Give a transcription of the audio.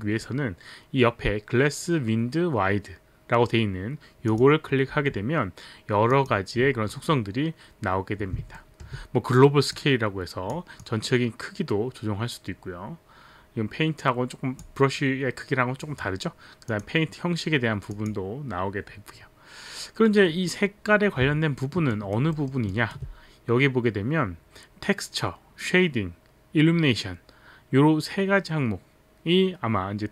위해서는 이 옆에 글래스 윈드 와이드 라고 되어 있는 요거를 클릭하게 되면 여러 가지의 그런 속성들이 나오게 됩니다. 뭐 글로벌 스케일이라고 해서 전체적인 크기도 조정할 수도 있고요. 이건 페인트하고 조금 브러쉬의 크기랑은 조금 다르죠. 그 다음 페인트 형식에 대한 부분도 나오게 되고요. 그럼 이제 이 색깔에 관련된 부분은 어느 부분이냐, 여기 보게 되면 텍스처, 쉐이딩, 일루미네이션, 요런 세 가지 항목이 아마 이제